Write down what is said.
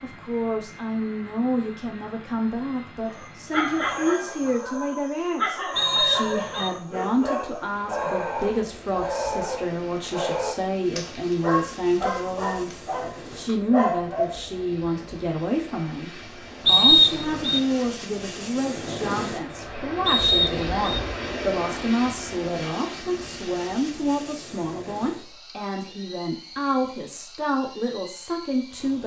Of course, I know you can never come back, but Sandra is here to lay the rest. She had wanted to ask the biggest frog's sister what she should say if anyone sang to her land. She knew that if she wanted to get away from him, all she had to do was to give a great jump and splash into the water. Belosthenes slid off and swam toward the smaller boy, and he ran out his stout little sucking tube